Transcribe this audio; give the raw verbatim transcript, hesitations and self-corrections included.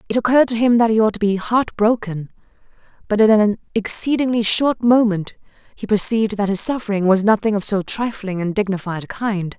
It occurred to him that he ought to be heartbroken, but in an exceedingly short moment he perceived that his suffering was nothing of so trifling and dignified a kind.